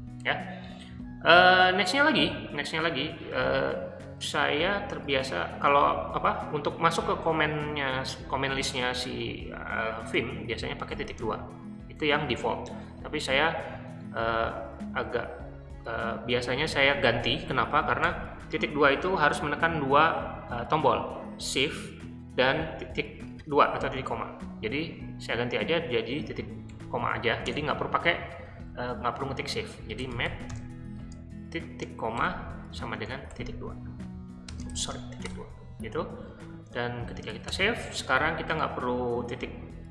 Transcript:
ya. Nextnya lagi saya terbiasa kalau untuk masuk ke komen listnya si Vim biasanya pakai ×2, itu yang default. Tapi saya biasanya saya ganti. Kenapa? Karena ×2 itu harus menekan 2 tombol, shift dan ×2 atau titik koma. Jadi saya ganti aja jadi titik koma aja. Jadi nggak perlu ngetik shift. Jadi map titik koma sama dengan ×2. Titik 2 gitu. Dan ketika kita save, sekarang kita nggak perlu titik